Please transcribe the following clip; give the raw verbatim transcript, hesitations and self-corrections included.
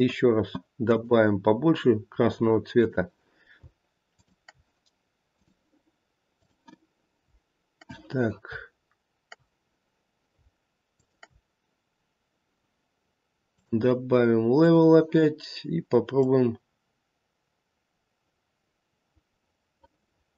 Еще раз добавим побольше красного цвета. Так. Добавим левел опять и попробуем